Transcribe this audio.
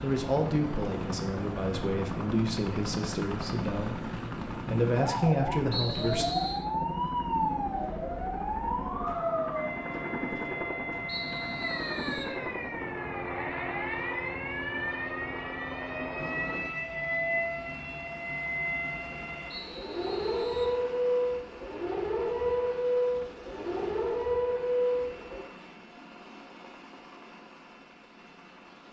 There is all due politeness in Ruhai's way of inducing his sister to sit down, and of asking after the health of her